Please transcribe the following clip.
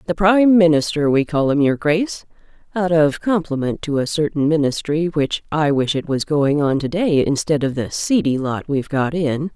The Prime Minister, we call him, Your Grace, out of compliment to a certain ministry which I wish it was going on today instead of the seedy lot we've got in.